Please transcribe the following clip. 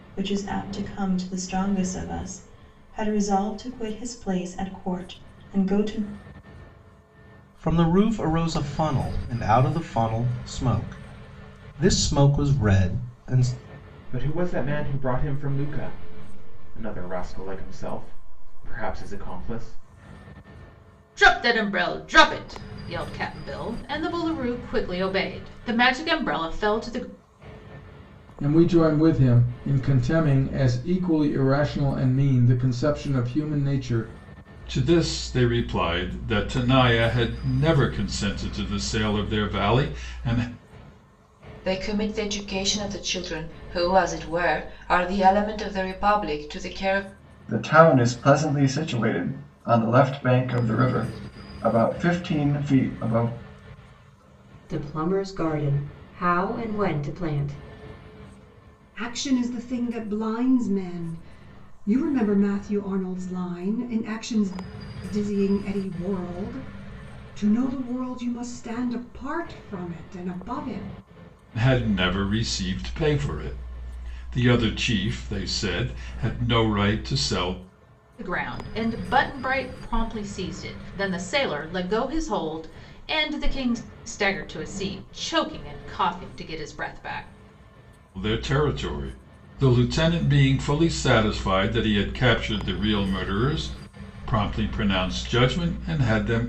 which is apt to come to the strongest of us, had resolved to quit his place at court and go to... From the roof arose a funnel, and out of the funnel smoke. This smoke was red, and... But who was that man who brought him from Lucca? Another rascal like himself, perhaps his accomplice. "Drop that umbrella, drop it!" yelled Cap'n Bill, and the Boolooroo quickly obeyed. The magic umbrella fell to the... And we join with him in contemning as equally irrational and mean the conception of human nature. To this they replied that Tenaya had never consented to the sale of their valley, and they commit the education of the children, who, as it were, are the element of the Republic, to the care of... The town is pleasantly situated on the left bank of the river, about 15 feet above the plumber's garden. How and when to plant. Action is the thing that blinds men. You remember Matthew Arnold's line in Action's dizzying eddy world. To know the world, you must stand apart from it and above it. Had never received pay for it. The other chief, they said, had no right to sell the ground, and Button-Bright promptly seized it. Then the sailor let go his hold, and the king staggered to his seat, choking and coughing to get his breath back. Their territory. The lieutenant, being fully satisfied that he had captured the real murderers, promptly pronounced judgment and had them